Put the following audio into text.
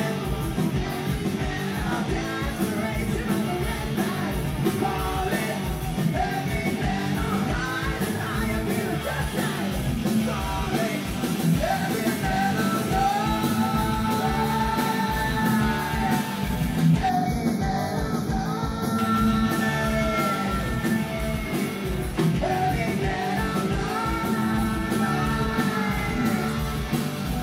(no speech)